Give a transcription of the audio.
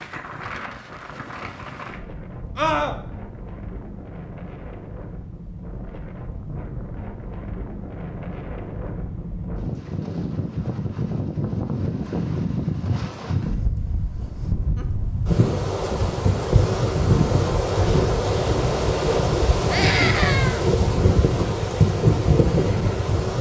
Ah!